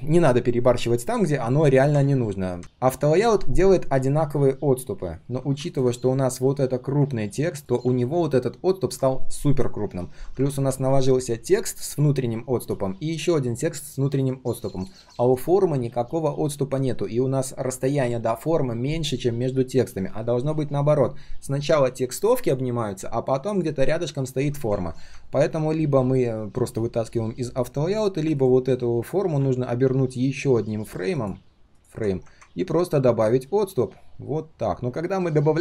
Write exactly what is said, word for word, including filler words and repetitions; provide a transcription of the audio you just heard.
Не надо перебарщивать там, где оно реально не нужно. Автолейаут делает одинаковые отступы, но учитывая, что у нас вот это крупный текст, то у него вот этот отступ стал супер крупным. Плюс у нас наложился текст с внутренним отступом и еще один текст с внутренним отступом. А у формы никакого отступа нету, и у нас расстояние до формы меньше, чем между текстами, а должно быть наоборот. Сначала текстовки обнимаются, а потом где-то рядышком стоит форма. Поэтому либо мы просто вытаскиваем из автолейаута, либо вот эту форму нужно обернуть еще одним фреймом, фрейм, и просто добавить отступ. Вот так. Но когда мы добавляем